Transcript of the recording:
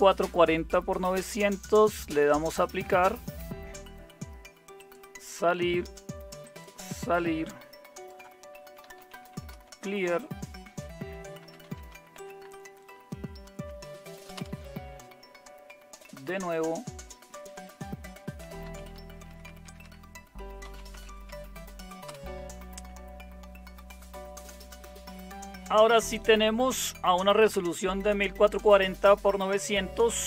440 por 900, le damos a aplicar, salir, salir, clear, de nuevo, ahora sí tenemos a una resolución de 1440 por 900.